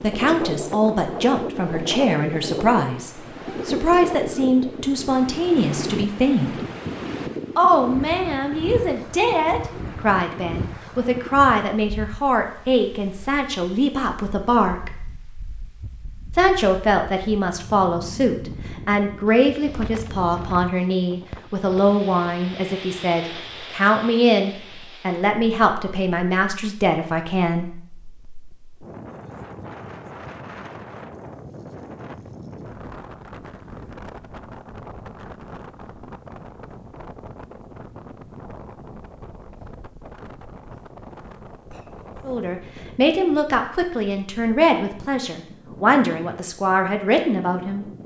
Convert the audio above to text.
The Countess all but jumped from her chair in her surprise that seemed too spontaneous to be feigned. "Oh, ma'am, he isn't dead!" cried Ben, with a cry that made her heart ache and Sancho leap up with a bark. Sancho felt that he must follow suit, and gravely put his paw upon her knee, with a low whine, as if he said, "Count me in, and let me help to pay my master's debt if I can." Made him look up quickly and turn red with pleasure, wondering what the squire had written about him.